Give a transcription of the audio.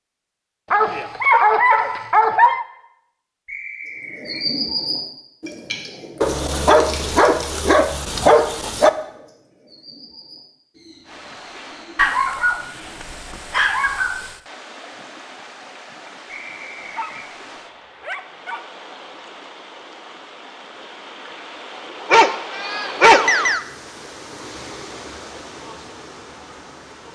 (no speech)